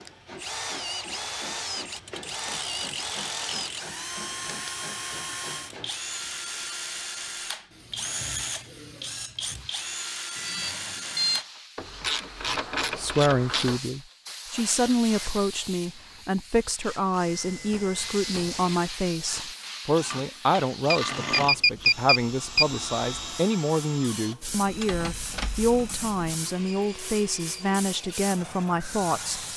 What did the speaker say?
Swearing feebly. She suddenly approached me and fixed her eyes in eager scrutiny on my face. Personally, I don't relish the prospect of having this publicized any more than you do. My ear, the old times and the old faces vanished again from my thoughts,